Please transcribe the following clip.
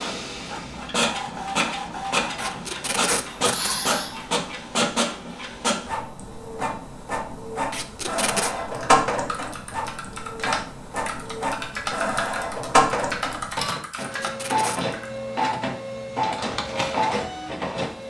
(no speech)